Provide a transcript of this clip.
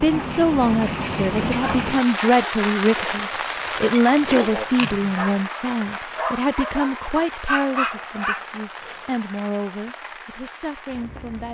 been so long out of service it had become dreadfully rickety. It leant over feebly on one side. It had become quite paralytic from disuse, and moreover, it was suffering from that